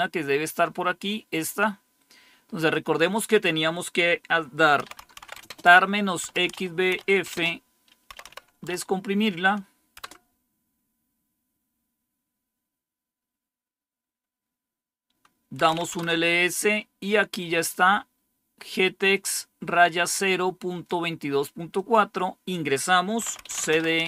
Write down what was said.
que debe estar por aquí, esta. Entonces recordemos que teníamos que dar tar menos xbf, descomprimirla. Damos un ls y aquí ya está gtex raya 0.22.4, ingresamos cd